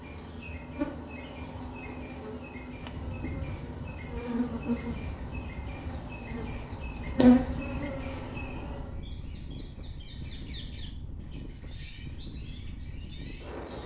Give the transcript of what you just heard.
(no speech)